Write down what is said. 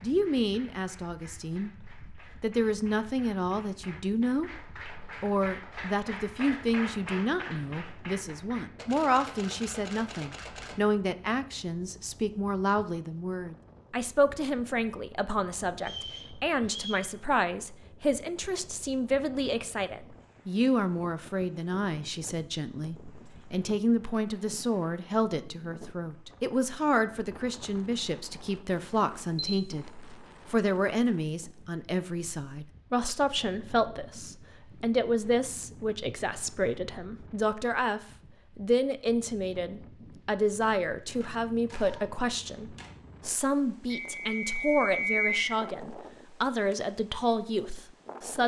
Do you mean, asked Augustine, that there is nothing at all that you do know? Or that of the few things you do not know, this is one? More often she said nothing, knowing that actions speak more loudly than words. I spoke to him frankly upon the subject, and to my surprise, his interest seemed vividly excited. You are more afraid than I, she said gently, and taking the point of the sword, held it to her throat. It was hard for the Christian bishops to keep their flocks untainted, for there were enemies on every side. Rostopchín felt this, and it was this which exasperated him. Dr. F. then intimated a desire to have me put a question. Some beat and tore at Vereshchagin, others at the tall youth.